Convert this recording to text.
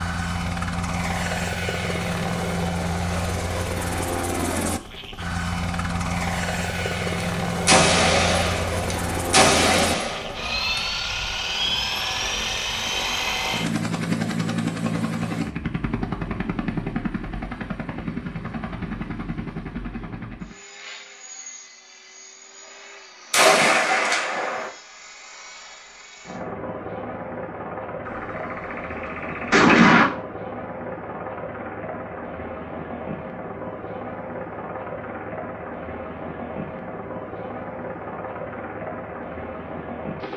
(no speech)